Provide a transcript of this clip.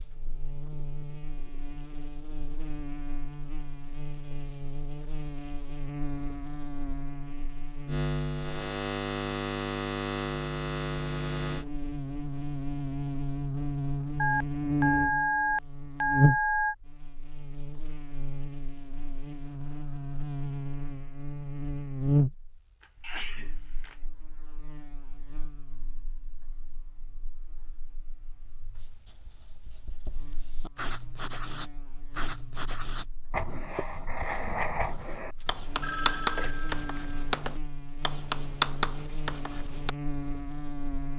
(no speech)